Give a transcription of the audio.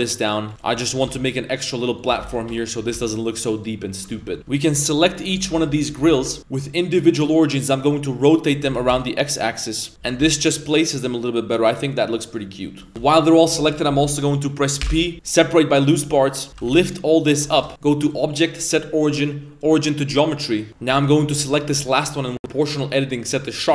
this down. I just want to make an extra little platform here so this doesn't look so deep and stupid. We can select each one of these grills with individual origins. I'm going to rotate them around the x-axis, and this just places them a little bit better. I think that looks pretty cute. While they're all selected, I'm also going to press P, separate by loose parts, lift all this up, go to Object, Set Origin, Origin to Geometry. Now I'm going to select this last one and with proportional editing set the sharp